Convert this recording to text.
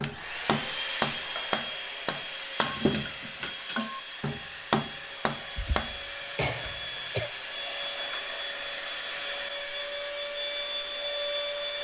(no speech)